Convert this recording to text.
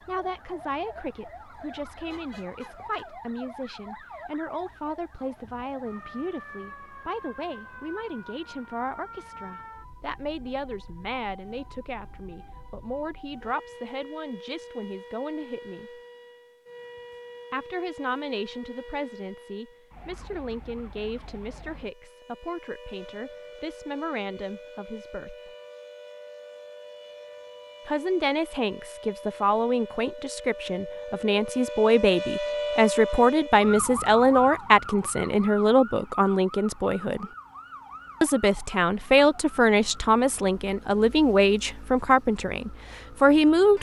Now that Keziah Cricket, who just came in here, is quite a musician, and her old father plays the violin beautifully. By the way, we might engage him for our orchestra. That made the others mad, and they took after me, but Mord, he drops the head one just when he's going to hit me. After his nomination to the presidency, Mr. Lincoln gave to Mr. Hicks, a portrait painter, this memorandum of his birth. Cousin Dennis Hanks gives the following quaint description of Nancy's boy baby, as reported by Mrs. Eleanor Atkinson in her little book on Lincoln's boyhood. Elizabethtown failed to furnish Thomas Lincoln a living wage from carpentering, for he moved